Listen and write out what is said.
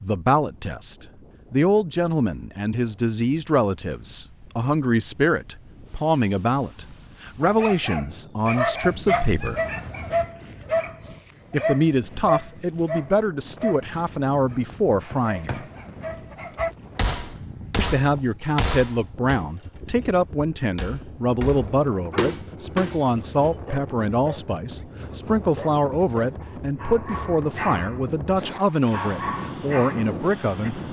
The Ballot Test, The Old Gentleman and His Diseased Relatives, A Hungry Spirit, Palming a Ballot, Revelations on Strips of Paper. If the meat is tough, it will be better to stew it half an hour before frying it. Wish to have your calf's head look brown, take it up when tender, rub a little butter over it, sprinkle on salt, pepper, and allspice, sprinkle flour over it, and put before the fire with a Dutch oven over it, or in a brick oven